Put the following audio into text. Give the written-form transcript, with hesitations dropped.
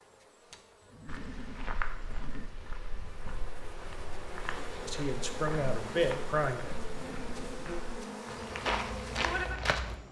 He had sprung out of bed crying.